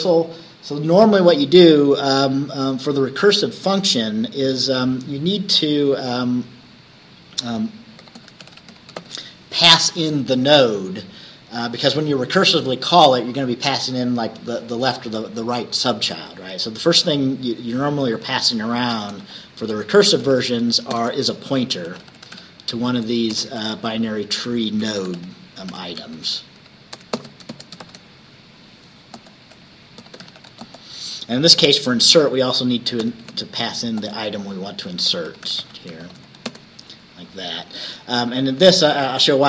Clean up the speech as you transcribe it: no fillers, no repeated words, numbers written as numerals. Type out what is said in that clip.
So normally what you do for the recursive function is you need to pass in the node, because when you recursively call it, you're going to be passing in like the left or the right subchild, right? So the first thing you normally are passing around for the recursive versions is a pointer to one of these binary tree node items. And in this case, for insert, we also need to pass in the item we want to insert here, like that. And in this, I'll show why.